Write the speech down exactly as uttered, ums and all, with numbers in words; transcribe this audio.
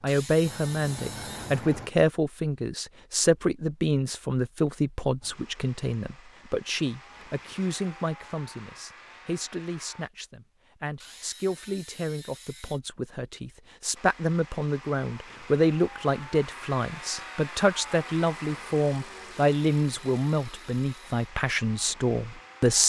I obey her mandate, and with careful fingers separate the beans from the filthy pods which contain them. But she, accusing my clumsiness, hastily snatched them, and, skilfully tearing off the pods with her teeth, spat them upon the ground, where they looked like dead flies. But touch that lovely form, thy limbs will melt beneath thy passion's storm. The